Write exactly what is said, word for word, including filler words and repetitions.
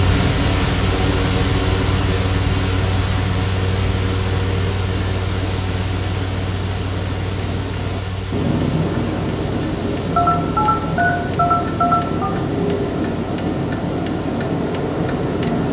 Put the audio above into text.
(no speech)